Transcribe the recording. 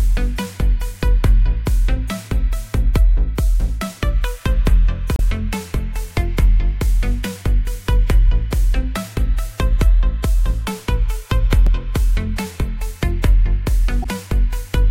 (no speech)